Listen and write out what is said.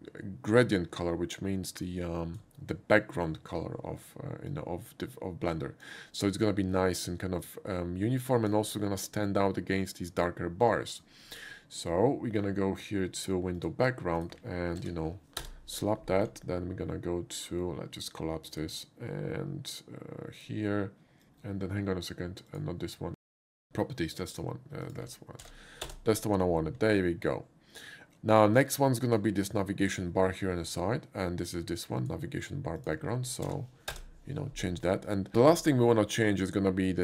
gradient color, which means the background color of Blender. So it's gonna be nice and kind of uniform, and also gonna stand out against these darker bars. So we're gonna go here to window background and, you know, slap that. Then we're gonna go to, let's just collapse this, and here, and then hang on a second, and not this one. Properties, that's the one. That's the one I wanted. There we go. Now next one's gonna be this navigation bar here on the side, and this is this one, navigation bar background. So, you know, change that. And the last thing we want to change is gonna be the